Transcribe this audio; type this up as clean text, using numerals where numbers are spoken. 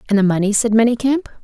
And the money, said Minikimp.